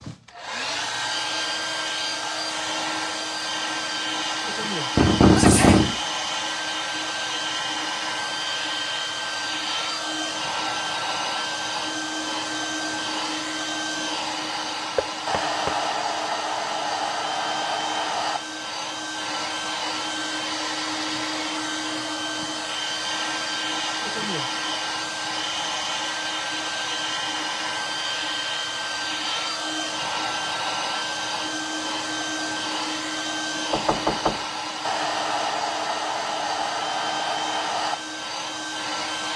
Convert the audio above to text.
(no speech)